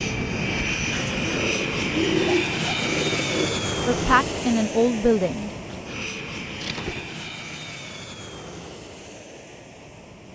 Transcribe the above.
We're packed in an old building.